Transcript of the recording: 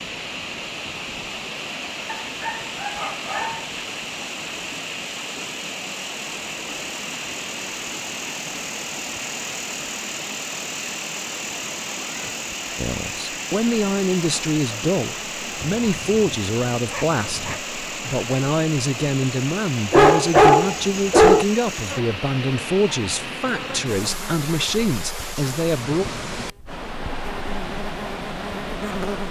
When the iron industry is dull, many forges are out of blast, but when iron is again in demand, there is a gradual taking up of the abandoned forges, factories and machines as they are brought